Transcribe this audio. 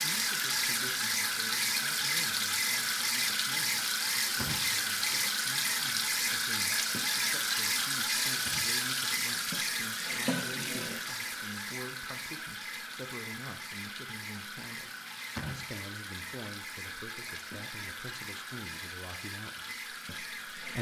separating us from the shipping wing's candle. This canal has been formed for the purpose of trapping the principal streams of the Rocky Mountains.